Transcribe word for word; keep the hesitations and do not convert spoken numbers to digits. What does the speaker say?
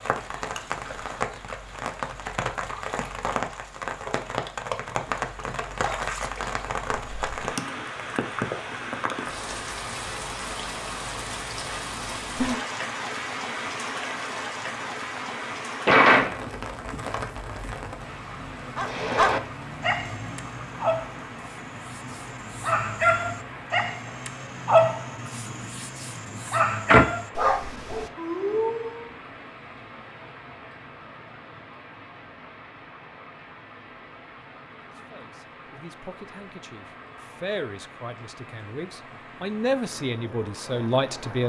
His pocket handkerchief. Fairies, cried Mister Kenwigs. I never see anybody so light to be